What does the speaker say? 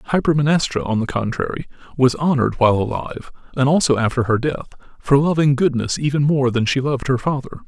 Hypermnestra, on the contrary, was honored while alive, and also after her death, for loving goodness even more than she loved her father.